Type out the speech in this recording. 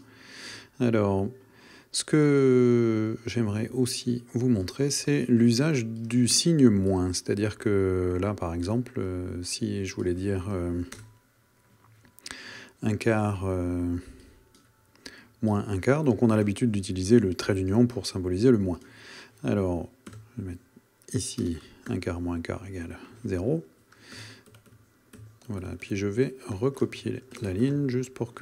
Alors, ce que j'aimerais aussi vous montrer, c'est l'usage du signe moins. C'est-à-dire que là, par exemple, si je voulais dire 1/4 moins 1/4, donc on a l'habitude d'utiliser le trait d'union pour symboliser le moins. Alors, je vais mettre ici 1/4 moins 1/4 égale 0. Voilà, puis je vais recopier la ligne juste pour que